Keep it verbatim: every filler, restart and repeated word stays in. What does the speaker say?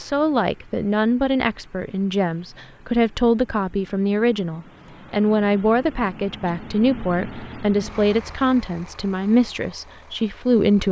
so alike that none but an expert in gems could have told the copy from the original, and when I bore the package back to Newport and displayed its contents to my mistress, she flew into